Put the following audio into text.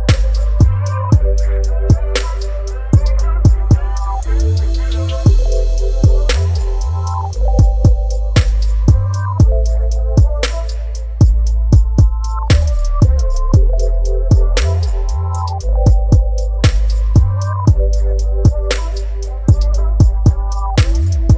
(no speech)